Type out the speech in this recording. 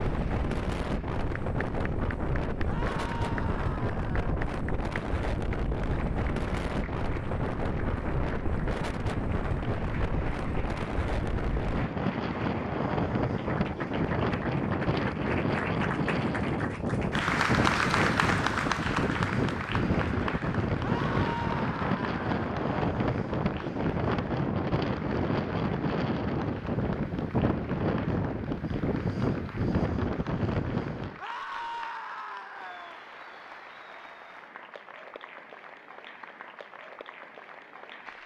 (no speech)